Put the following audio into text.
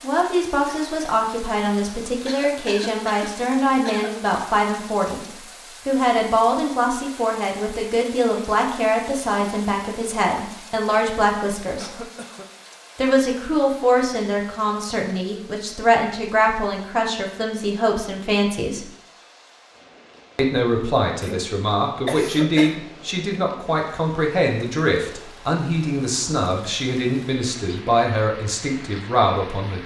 One of these boxes was occupied on this particular occasion by a stern-eyed man of about 45, who had a bald and glossy forehead with a good deal of black hair at the sides and back of his head, and large black whiskers. There was a cruel force in their calm certainty, which threatened to grapple and crush her flimsy hopes and fancies. She made no reply to this remark, of which indeed she did not quite comprehend the drift, unheeding the snub she had administered by her instinctive rub upon her